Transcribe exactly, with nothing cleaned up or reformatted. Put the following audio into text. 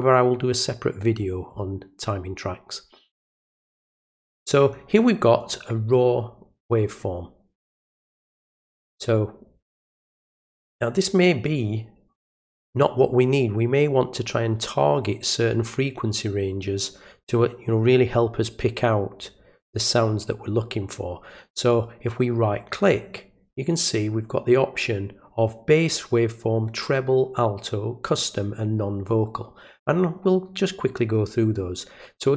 where I will do a separate video on timing tracks. So here we've got a raw waveform. So now this may be not what we need. We may want to try and target certain frequency ranges to, you know, really help us pick out the sounds that we're looking for. So if we right click, you can see we've got the option of bass waveform, treble, alto, custom and non-vocal, and we'll just quickly go through those. So